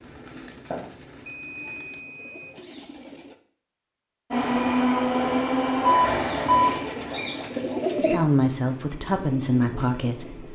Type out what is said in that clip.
I found myself with 2pence in my pocket.